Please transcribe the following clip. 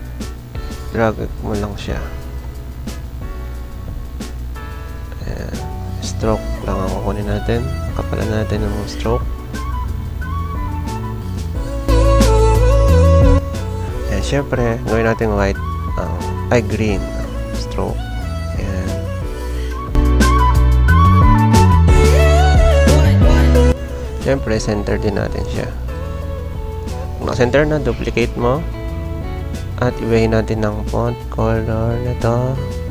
drag mo lang siya. Ayan. Stroke lang ang kukunin natin. Kapalan natin ng stroke. Ayan, syempre gawin natin white, green stroke. Ayan. Syempre center din natin siya. Kung naka-center na, duplicate mo at ibahin natin ng font color nito.